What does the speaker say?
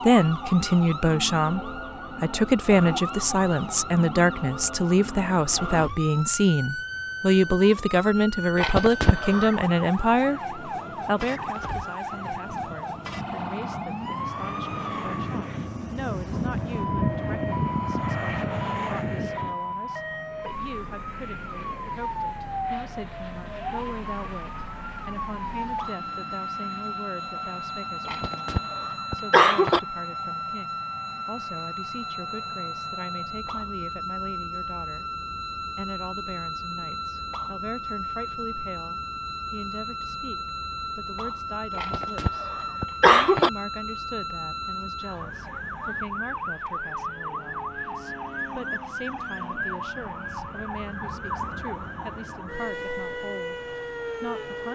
Then, continued Beauchamp, I took advantage of the silence and the darkness to leave the house without being seen. Will you believe the government of a republic, a kingdom, and an empire? Albert cast his eyes on the passport, and raised them in astonishment. Beauchamp, no, it is not you who have directly this misfortune and brought this sorrow on us, but you have critically provoked it. Now, said King Mark, go where thou wilt, and upon pain of death that thou say no word that thou spakest with me. So the words departed from the king. Also, I beseech your good grace that I may take my leave at my lady your daughter, and at all the barons and knights. Albert turned frightfully pale. He endeavored to speak, but the words died on his lips. Then King Mark understood that, and was jealous, for King Mark loved her passingly well, but at the same time with the assurance of a man who speaks the truth, at least in part, if not whole. Not for